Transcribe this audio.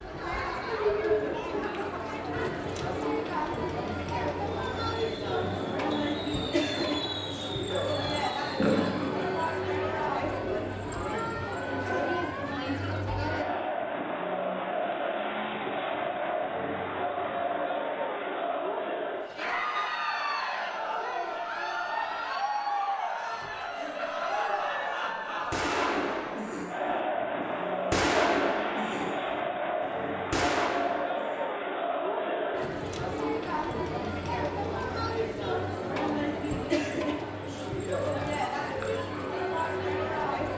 (no speech)